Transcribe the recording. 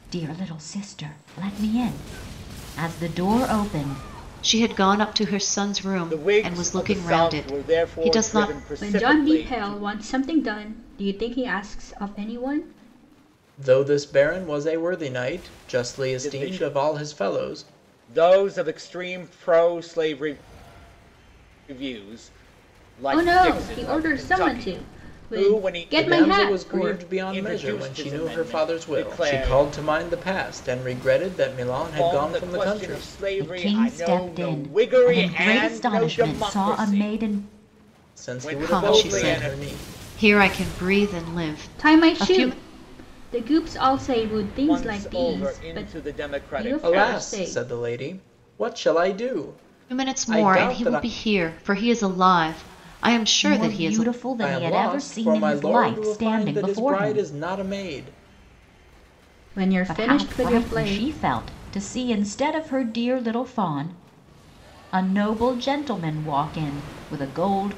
"Dear little sister, let me in." As the door opened, she had gone up to her son's room and was looking round it. He does not. When John D. Pell wants something done, do you think he asks of anyone? Though this baron was a worthy knight, justly esteemed of all his fellows, those of extreme pro-slavery views, like oh no, Dixon he orders someone to. Get my hat. Was grieved beyond measure when she knew her father's will. She called to mind the past and regretted that Milan had gone from the country. The king stepped in, and in great astonishment saw a maiden. Since he would have she said, "Here I can breathe and live." Tie my shoe. The Goops all say rude things like these, but you alas, said the lady, what shall I do? 2 minutes more and he will be here, for he is alive. I am sure that he is beautiful than he had ever seen in his life, standing before him. Is not a maid. When you're finished with your play, she felt to see instead of her dear little fawn, a noble gentleman walk in with a gold